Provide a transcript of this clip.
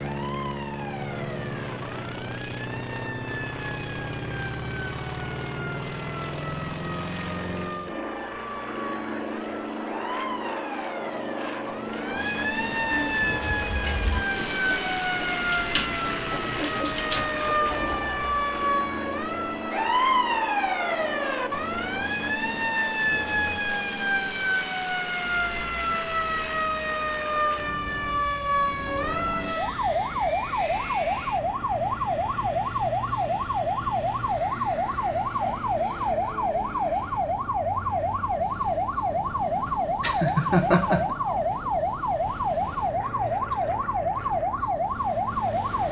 (no speech)